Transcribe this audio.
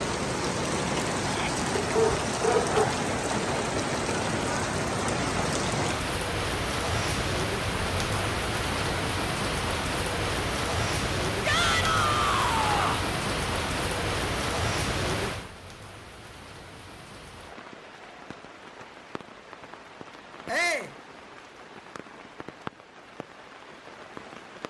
Hey!